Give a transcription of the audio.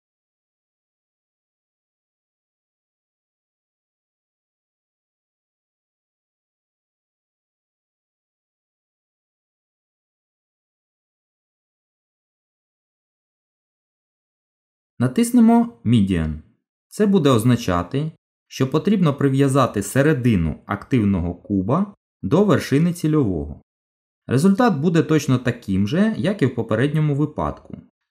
Натиснемо Median. Це буде означати, що потрібно прив'язати середину активного куба до вершини цільового. Результат буде точно таким же, як і в попередньому випадку.